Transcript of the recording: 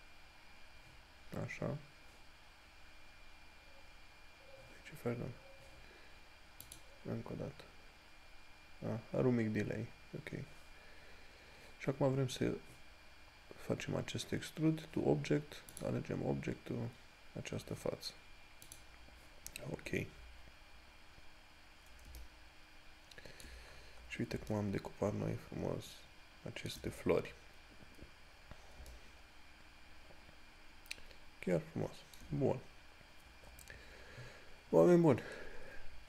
Așa. Ce faci, doamne? Încă o dată. Are un mic delay. Ok. Și acum vrem să facem acest extrude to object. Alegem obiectul, această față. Ok. Și uite cum am decupat noi frumos aceste flori. Chiar frumos. Bun. Oameni buni.